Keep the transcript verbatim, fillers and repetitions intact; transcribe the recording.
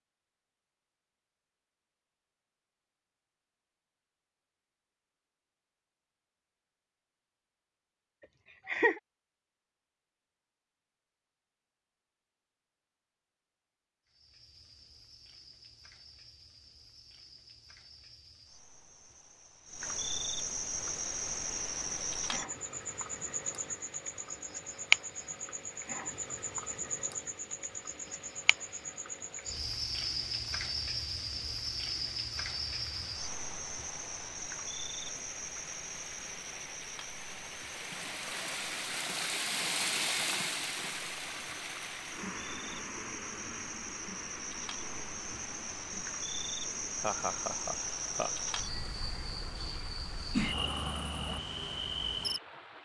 Ha ha ha ha ha.